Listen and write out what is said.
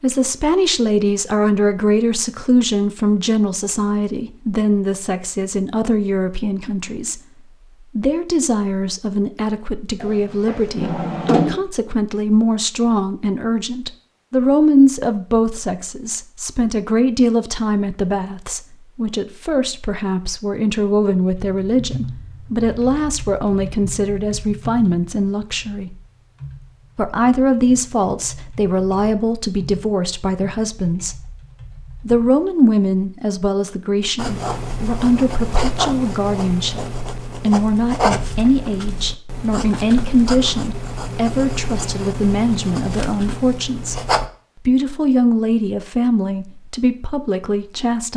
as the Spanish ladies are under a greater seclusion from general society than the sex is in other European countries. Their desires of an adequate degree of liberty are consequently more strong and urgent. The Romans of both sexes spent a great deal of time at the baths, which at first perhaps were interwoven with their religion, but at last were only considered as refinements in luxury. For either of these faults they were liable to be divorced by their husbands. The Roman women, as well as the Grecian, were under perpetual guardianship, and were not at any age, nor in any condition, ever trusted with the management of their own fortunes. Beautiful young lady of family, to be publicly chastised